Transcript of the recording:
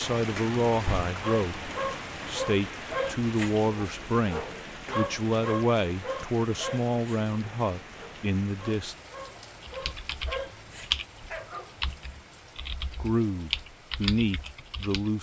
side of a rawhide rope staked to the water's brink, which led away toward a small round hut in the distance. Grooved beneath the loose